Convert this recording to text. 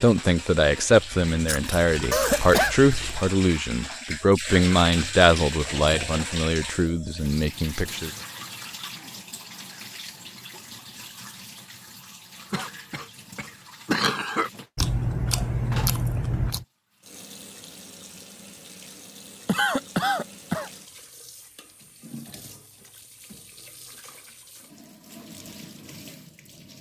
Don't think that I accept them in their entirety. Part truth, part illusion. The groping mind dazzled with light of unfamiliar truths and making pictures.